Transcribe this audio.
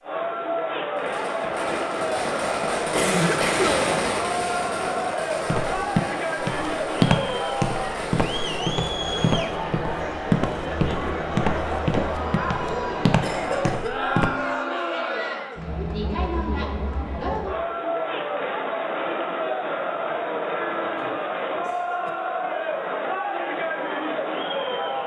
(no speech)